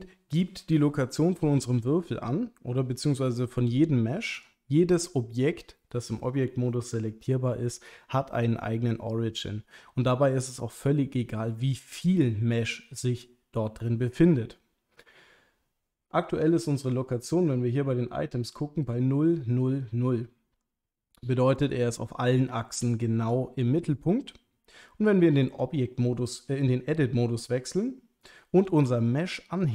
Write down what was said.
gibt die Lokation von unserem Würfel an oder beziehungsweise von jedem Mesh. Jedes Objekt, das im Objektmodus selektierbar ist, hat einen eigenen Origin. Und dabei ist es auch völlig egal, wie viel Mesh sich dort drin befindet. Aktuell ist unsere Lokation, wenn wir hier bei den Items gucken, bei 0, 0, 0. Bedeutet, er ist auf allen Achsen genau im Mittelpunkt. Und wenn wir in den Edit-Modus wechseln und unser Mesh anheben,